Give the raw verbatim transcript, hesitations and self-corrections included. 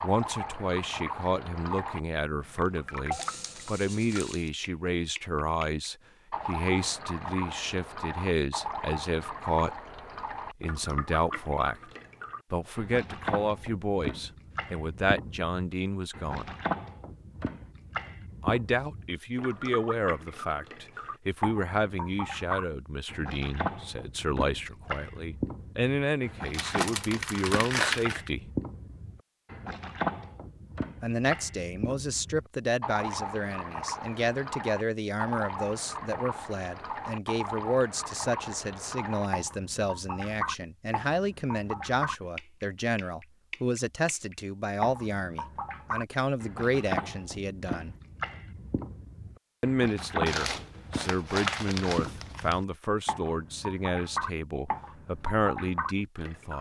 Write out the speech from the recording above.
Once or twice she caught him looking at her furtively, but immediately she raised her eyes. He hastily shifted his, as if caught in some doubtful act. "Don't forget to call off your boys." And with that, John Dean was gone. "I doubt if you would be aware of the fact if we were having you shadowed, Mister Dean," said Sir Leicester quietly. "And in any case, it would be for your own safety." On the next day, Moses stripped the dead bodies of their enemies, and gathered together the armor of those that were fled, and gave rewards to such as had signalized themselves in the action, and highly commended Joshua, their general, who was attested to by all the army, on account of the great actions he had done. Ten minutes later, Sir Bridgman North found the First Lord sitting at his table, apparently deep in thought.